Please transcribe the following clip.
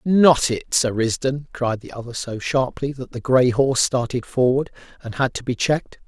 "Not it, Sir Risdon!" cried the other so sharply that the grey horse started forward and had to be checked.